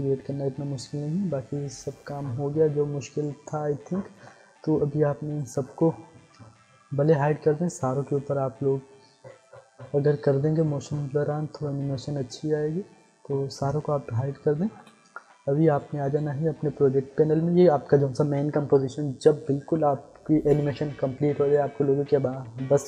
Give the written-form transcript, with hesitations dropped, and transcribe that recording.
Create करना इतना मुश्किल नहीं है, बाकी सब काम हो गया जो मुश्किल था आई थिंक। तो अभी आपने इन सबको भले हाइड कर दें, सारों के ऊपर आप लोग अगर कर देंगे मोशन ब्लर ऑन तो एनिमेशन अच्छी आएगी। तो सारों को आप हाइड कर दें। अभी आपने आ जाना है अपने प्रोजेक्ट पैनल में। ये आपका जो सा मेन कंपोजिशन, जब बिल्कुल आपकी एनिमेशन कंप्लीट हो जाए, आपको लोगों कि बस